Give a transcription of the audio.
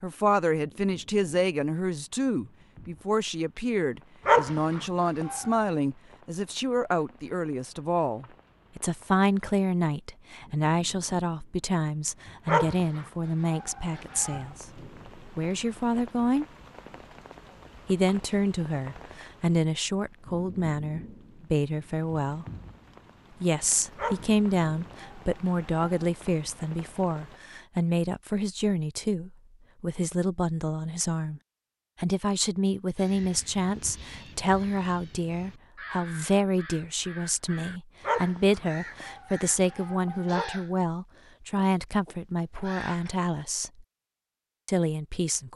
Her father had finished his egg and hers too, before she appeared, as nonchalant and smiling as if she were out the earliest of all. It's a fine clear night, and I shall set off betimes and get in afore the Manx packet sails. Where's your father going? He then turned to her, and in a short, cold manner bade her farewell. Yes, he came down, but more doggedly fierce than before, and made up for his journey too, with his little bundle on his arm. And if I should meet with any mischance, tell her how dear, how very dear she was to me, and bid her, for the sake of one who loved her well, try and comfort my poor Aunt Alice. Silly and peace and